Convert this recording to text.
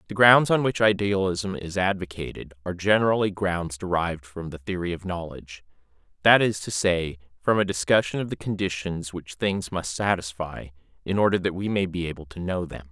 The grounds on which idealism is advocated are generally grounds derived from the theory of knowledge. That is to say, from a discussion of the conditions which things must satisfy in order that we may be able to know them.